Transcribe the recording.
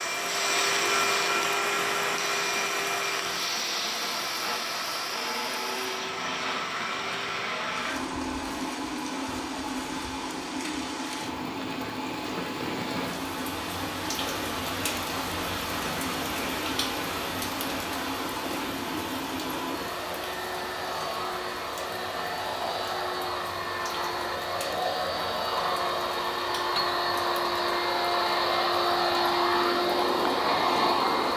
(no speech)